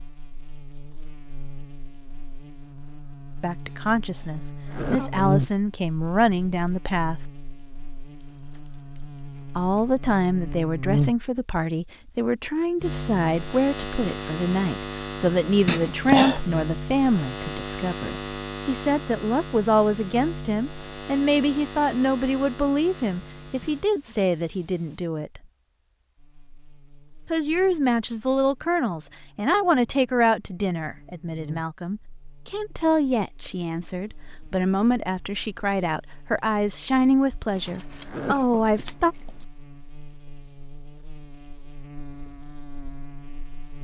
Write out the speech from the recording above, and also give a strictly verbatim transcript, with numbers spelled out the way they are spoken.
Back to consciousness, Miss Allison came running down the path. All the time that they were dressing for the party, they were trying to decide where to put it for the night, so that neither the tramp nor the family could discover it. He said that luck was always against him, and maybe he thought nobody would believe him if he did say that he didn't do it. "'Cause yours matches the Little Colonel's, and I want to take her out to dinner," admitted Malcolm. "Can't tell yet," she answered, but a moment after she cried out, her eyes shining with pleasure, "Oh, I've thought